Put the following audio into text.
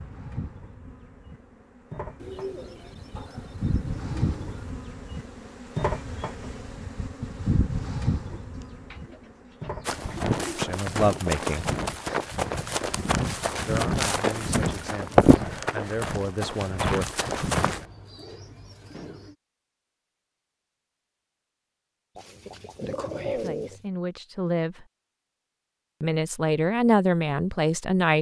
Shame of lovemaking. There are not many such examples, and therefore this one is worth it. Place in which to live. Minutes later, another man placed a knife